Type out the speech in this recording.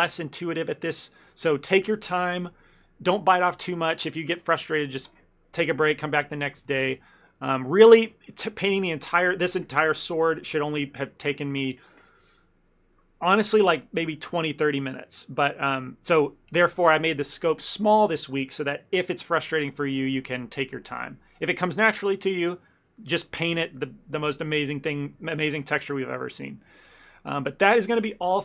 less intuitive at this. So take your time. Don't bite off too much. If you get frustrated, just take a break, come back the next day. Really, painting this entire sword should only have taken me, honestly, like maybe 20-30 minutes. But so therefore, I made the scope small this week so that if it's frustrating for you, you can take your time. If it comes naturally to you, just paint it the most amazing texture we've ever seen. But that is going to be all